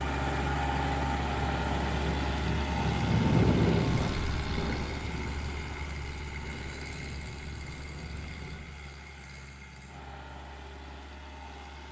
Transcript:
(no speech)